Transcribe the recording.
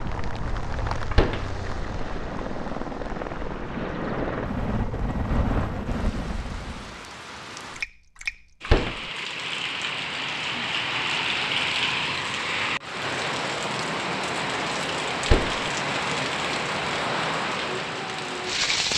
(no speech)